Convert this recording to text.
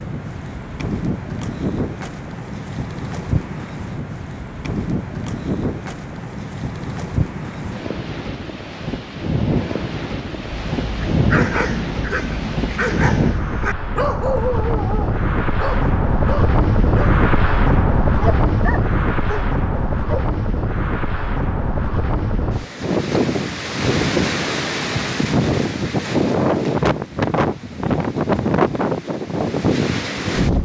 (no speech)